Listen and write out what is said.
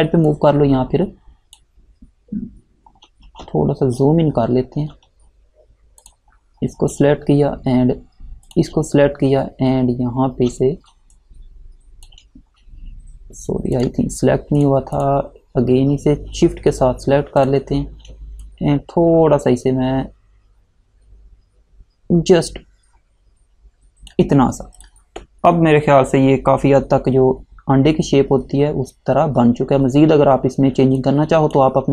Side पे move कर लो। यहाँ फिर थोड़ा सा जूम इन कर लेते हैं, इसको सिलेक्ट किया एंड इसको सिलेक्ट किया एंड यहाँ पे से सॉरी आई थिंक सिलेक्ट नहीं हुआ था, अगेन इसे शिफ्ट के साथ सिलेक्ट कर लेते हैं एंड थोड़ा सा इसे मैं जस्ट इतना सा, अब मेरे ख्याल से ये काफ़ी हद तक जो अंडे की शेप होती है उस तरह बन चुका है। मज़ीद अगर आप इसमें चेंजिंग करना चाहो तो आप अपने